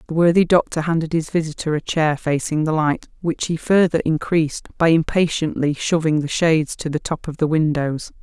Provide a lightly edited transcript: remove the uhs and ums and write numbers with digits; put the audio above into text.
The worthy doctor handed his visitor a chair facing the light, which he further increased by impatiently shoving the shades to the top of the windows.